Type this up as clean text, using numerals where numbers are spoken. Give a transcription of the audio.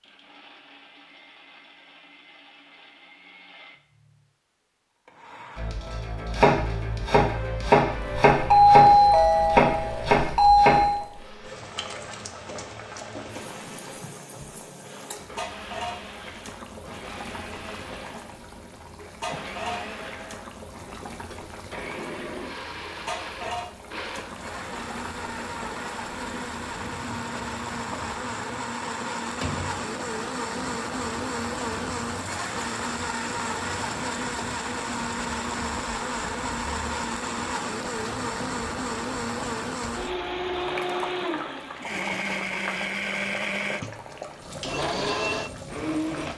(no speech)